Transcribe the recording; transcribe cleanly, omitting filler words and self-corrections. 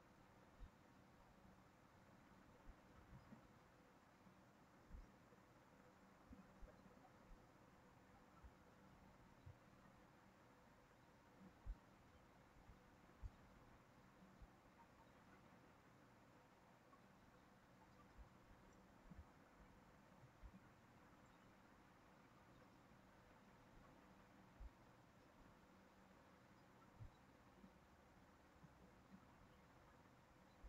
(no speech)